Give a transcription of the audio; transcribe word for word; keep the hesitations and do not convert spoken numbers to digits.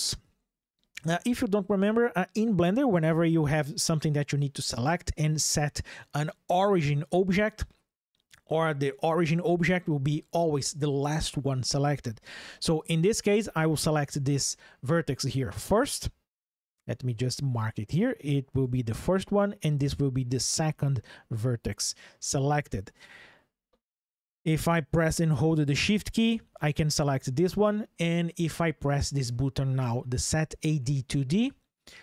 Now, if you don't remember, uh, in Blender, whenever you have something that you need to select and set an origin object, or the origin object will be always the last one selected. So in this case, I will select this vertex here first. Let me just mark it here. It will be the first one, and this will be the second vertex selected. If I press and hold the shift key, I can select this one. And if I press this button now, the set A D to D,